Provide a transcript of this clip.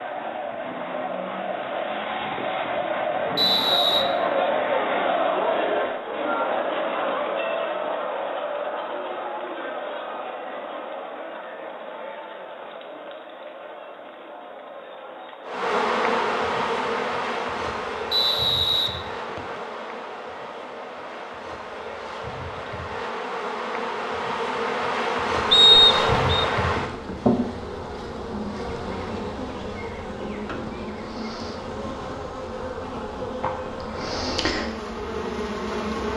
(no speech)